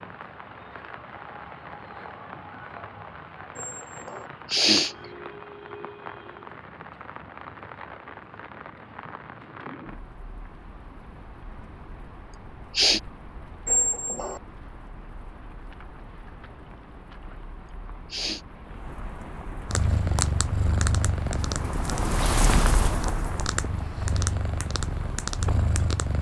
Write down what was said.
(no speech)